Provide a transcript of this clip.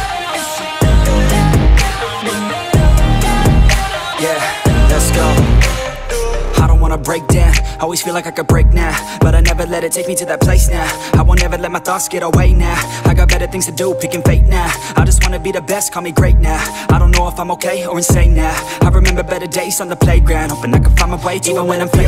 Break down, always feel like I could break now, but I never let it take me to that place now. I won't ever let my thoughts get away now. I got better things to do, picking fate now. I just wanna be the best, call me great now. I don't know if I'm okay or insane now. I remember better days on the playground, hoping I can find my way even when I'm feeling